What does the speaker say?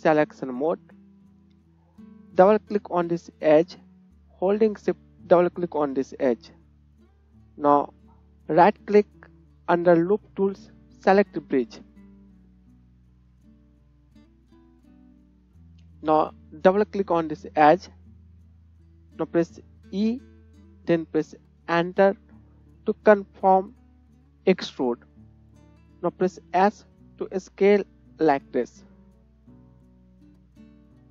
selection mode. Double click on this edge, holding shift double click on this edge. Now right click under loop tools, select bridge. Now double click on this edge. Now press E, then press enter to confirm extrude. Now press S to scale like this.